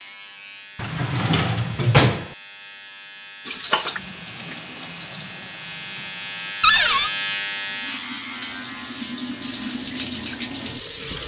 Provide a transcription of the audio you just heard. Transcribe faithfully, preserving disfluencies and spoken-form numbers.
(no speech)